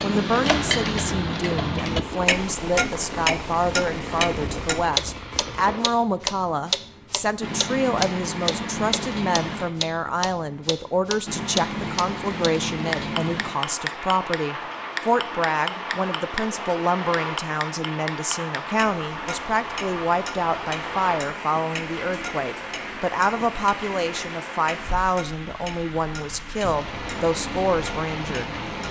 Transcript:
When the burning city seemed doomed and the flames lit the sky farther and farther to the west, Admiral McCalla sent a trio of his most trusted men from Mare Island with orders to check the conflagration at any cost of property. Fort Bragg, one of the principal lumbering towns in Mendocino County, was practically wiped out by fire following the earthquake, but out of a population of 5,000, only one was killed, though scores were injured.